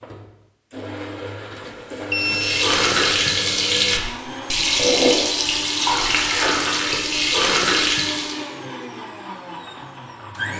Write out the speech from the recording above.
(no speech)